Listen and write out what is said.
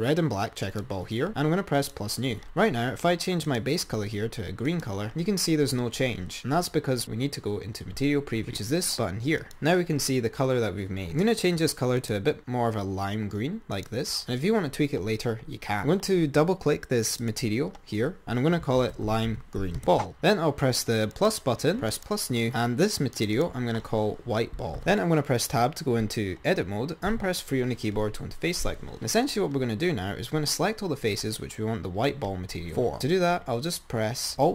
red and black checkered ball here, and I'm going to press plus new. Right now, if I change my base color here to a green color, you can see there's no change, and that's because we need to go into material preview, which is this button here. Now we can see the color that we've made. I'm going to change this color to a bit more of a lime green, like this, and if you want to tweak it later, you can. I'm going to double click this material here, and I'm going to call it lime green ball. Then I'll press the plus button, press plus new, and this material I'm going to call white ball. Then I'm going to press tab to go into edit mode, and press 3 on the keyboard to go into face select mode. And essentially what we're going to do now is we're going to select all the faces which we want the white ball material for. To do that, I'll just press Alt